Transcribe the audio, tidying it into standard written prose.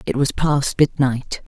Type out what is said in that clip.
It was past midnight.